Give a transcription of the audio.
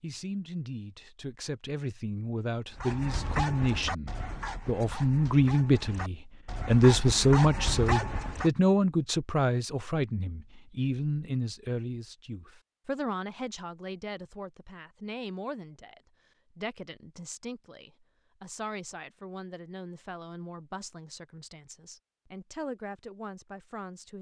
He seemed indeed to accept everything without the least condemnation, though often grieving bitterly, and this was so much so that no one could surprise or frighten him, even in his earliest youth. Further on, a hedgehog lay dead athwart the path, nay, more than dead, decadent distinctly, a sorry sight for one that had known the fellow in more bustling circumstances, and telegraphed at once by Franz to